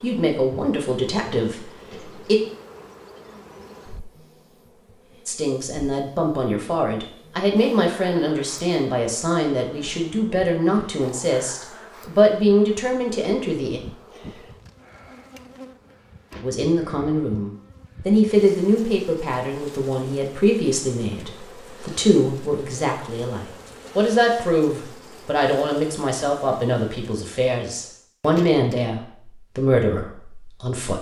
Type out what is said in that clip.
You'd make a wonderful detective. It stinks, and that bump on your forehead. I had made my friend understand by a sign that we should do better not to insist, but being determined to enter the inn, was in the common room. Then he fitted the new paper pattern with the one he had previously made. The two were exactly alike. What does that prove? But I don't want to mix myself up in other people's affairs. One man there, the murderer, on foot.